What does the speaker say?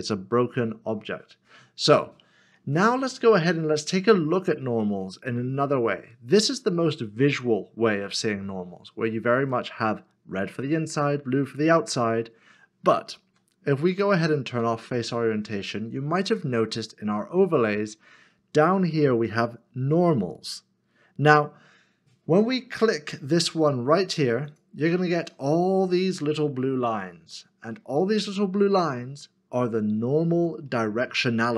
It's a broken object. So now let's go ahead and let's take a look at normals in another way. This is the most visual way of seeing normals, where you very much have red for the inside, blue for the outside. But if we go ahead and turn off face orientation, you might have noticed in our overlays, down here we have normals. Now, when we click this one right here, you're going to get all these little blue lines. And all these little blue lines are the normal directionality.